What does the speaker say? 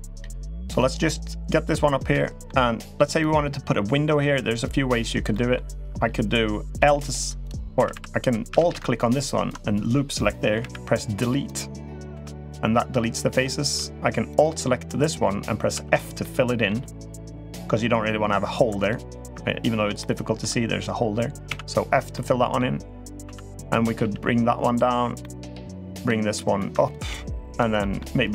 So let's just get this one up here, and let's say we wanted to put a window here. There's a few ways you could do it. I could do or I can alt click on this one and loop select there, press delete, and that deletes the faces. I can alt select this one and press F to fill it in, because you don't really want to have a hole there, even though it's difficult to see, there's a hole there. So F to fill that one in, and we could bring that one down, bring this one up, and then maybe